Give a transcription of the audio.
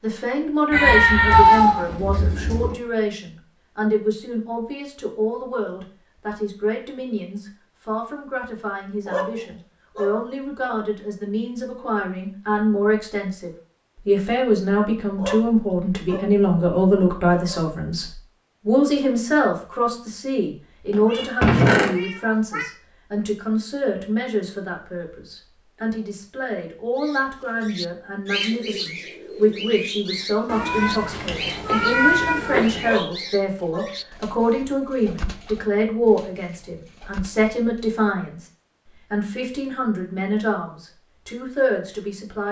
The feigned moderation of the emperor was of short duration, and it was soon obvious to all the world that his great dominions, far from gratifying his ambition, were only regarded as the means of acquiring and more extensive. The affair was now become too important to be any longer overlooked by the sovereigns. Wolsey himself crossed the sea in order to have an interview with Francis, and to concert measures for that purpose; and he displayed all that grandeur and magnificence with which he was so much intoxicated. The English and French heralds, therefore, according to agreement, declared war against him, and set him at defiance; and 1,500 men at arms, 2/3 to be supplied